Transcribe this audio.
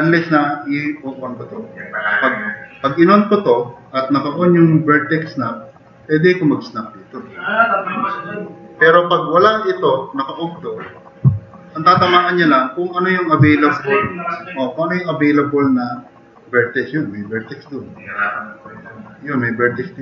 unless na i-on ko to. Pag in-on ko to, at naka-on yung vertex snap, pwede ko mag-snap dito. Pero pag wala ito, naka-off to, ang tatamaan niya lang kung ano yung available, kung ano yung available na vertex. Yun, may vertex doon. Yun, may vertex